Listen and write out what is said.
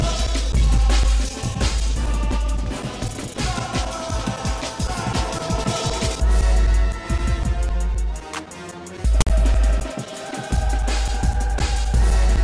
(no speech)